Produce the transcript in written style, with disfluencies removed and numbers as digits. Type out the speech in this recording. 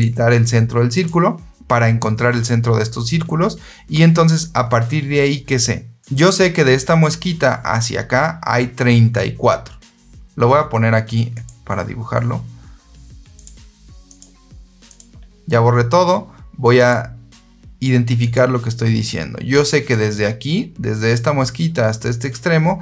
editar el centro del círculo para encontrar el centro de estos círculos. Y entonces a partir de ahí, ¿qué sé? Yo sé que de esta muesquita hacia acá hay 34. Lo voy a poner aquí para dibujarlo. Ya borré todo. Voy a identificar lo que estoy diciendo. Yo sé que desde aquí, desde esta muesquita hasta este extremo,